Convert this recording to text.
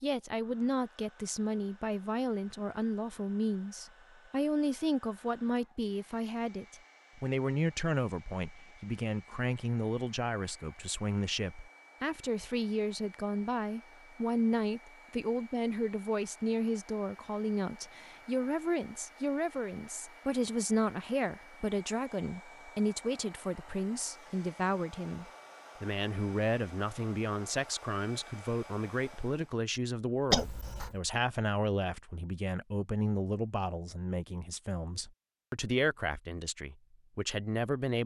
Yet I would not get this money by violent or unlawful means. I only think of what might be if I had it." When they were near turnover point, he began cranking the little gyroscope to swing the ship. After 3 years had gone by, one night, the old man heard a voice near his door calling out, "Your Reverence! Your Reverence!" But it was not a hare, but a dragon, and it waited for the prince and devoured him. The man who read of nothing beyond sex crimes could vote on the great political issues of the world. There was half an hour left when he began opening the little bottles and making his films. To the aircraft industry, which had never been able